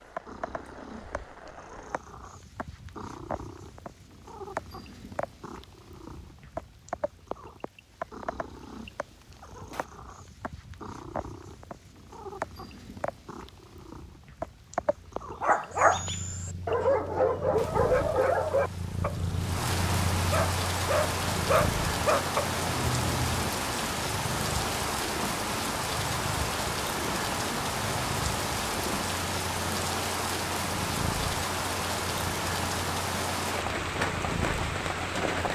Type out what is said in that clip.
(no speech)